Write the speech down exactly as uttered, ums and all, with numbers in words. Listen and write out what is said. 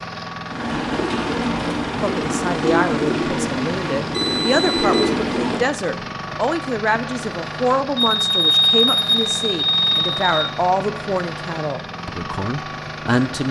From inside the island where the prince had learned it, the other part was a complete desert, owing to the ravages of a horrible monster which came up from the sea and devoured all the corn and cattle. The corn? And to